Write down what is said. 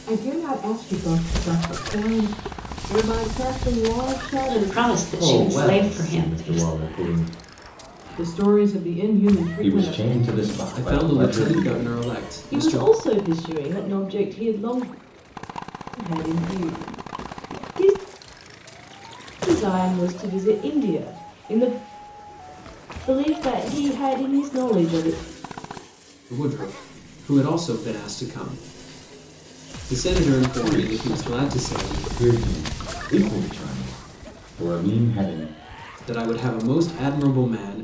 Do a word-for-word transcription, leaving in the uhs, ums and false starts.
I dare not ask you both to suffer, and whereby casting long shadows. She promised that she would slave for him. The stories of the inhuman treatment. He was chained to this box. I found the letter of the governor-elect. He was also pursuing an object he had long had in view. His design was to visit India, in the belief that he had in his knowledge of it. Woodruff, who had also been asked to come. The senator informed me that he was glad to say appeared to be equally charming, for Amin having that I would have a most admirable man